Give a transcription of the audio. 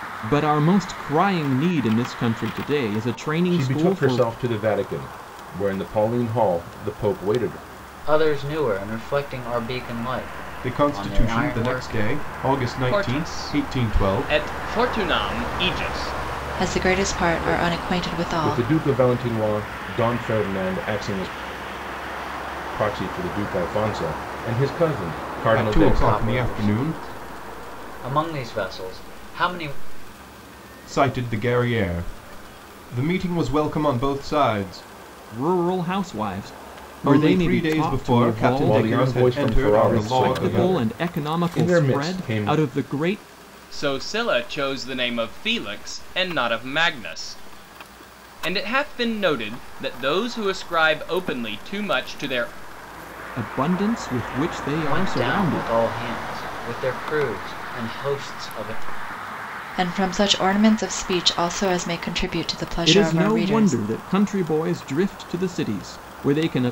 But our most crying need in this country today is a training school. She betook herself to the Vatican, where in the Pauline Hall the Pope waited her. Others knew her and reflecting our beacon light. The Constitution the next day, August 19, 1812, at Fortunam Aegis. As the greatest part are unacquainted withal. With the Duke of Valentinois, Don Ferdinand acting as proxy for the Duke Alfonso, and his cousin, Cardinal at 2 o'clock in the afternoon. Among these vessels, how many sighted the Guerrière? The meeting was welcome on both sides. Rural housewives. Only 3 days before, Captain Dickers had entered on the law of and economical spread out of the great. So Sylla chose the name of Felix and not of Magnus. And it hath been noted that those who ascribe openly too much to their abundance with which they are surrounded, with all hands, with their crews and hosts of it, and from such ornaments of speech also as may contribute to the pleasure of our readers. It is no wonder that country boys drift to the cities, where they can